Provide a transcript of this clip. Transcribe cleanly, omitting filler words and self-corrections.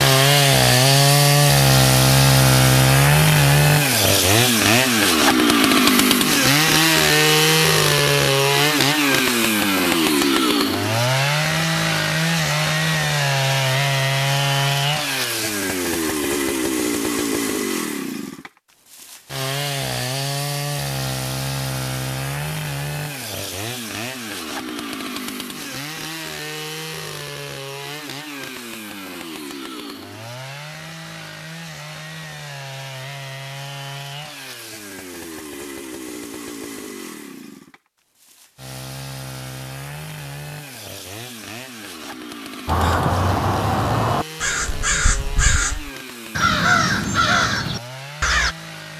(no speech)